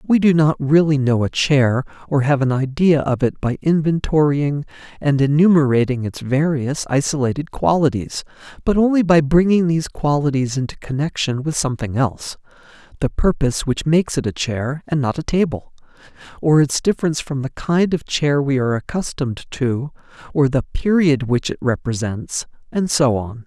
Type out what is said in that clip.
We do not really know a chair or have an idea of it by inventorying and enumerating its various isolated qualities, but only by bringing these qualities into connection with something else, the purpose which makes it a chair and not a table, or its difference from the kind of chair we are accustomed to, or the period which it represents, and so on.